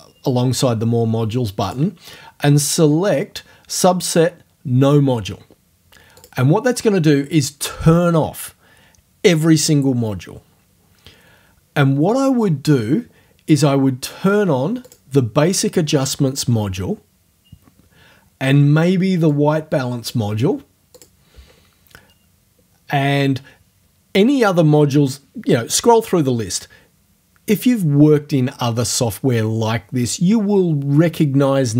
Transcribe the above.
alongside the More Modules button and select Subset No Module. And what that's going to do is turn off every single module. And what I would do is I would turn on the Basic Adjustments module and maybe the White Balance module, and any other modules, scroll through the list. If you've worked in other software like this, you will recognize